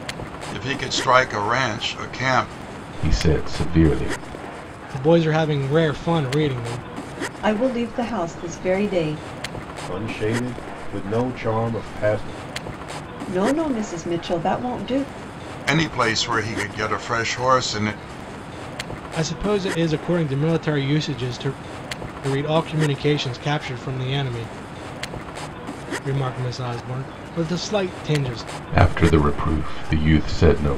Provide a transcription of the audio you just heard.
If he could strike a ranch, a camp, he said severely. The boys are having rare fun reading them. I will leave the house this very day. Unshaded, with no charm of past. No, Mrs. Mitchell, that won't do. Any place where he could get a fresh horse and it... I suppose it is according to military usages to read all communications captured from the enemy, remarked Miss Osborne, with a slight tinge of... After the reproof, the youth said no